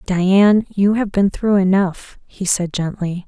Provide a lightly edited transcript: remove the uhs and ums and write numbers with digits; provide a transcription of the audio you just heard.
"Diane, you have been through enough," he said gently.